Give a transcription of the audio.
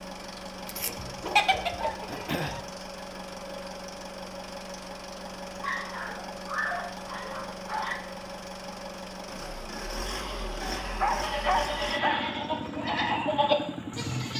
(no speech)